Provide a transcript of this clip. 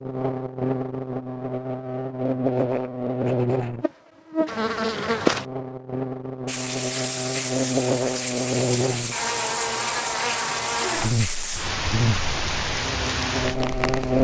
(no speech)